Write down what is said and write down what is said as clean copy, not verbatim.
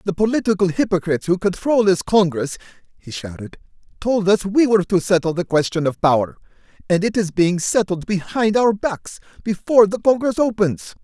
The political hypocrites who control this Congress," he shouted, "told us we were to settle the question of power, and it is being settled behind our backs before the Congress opens."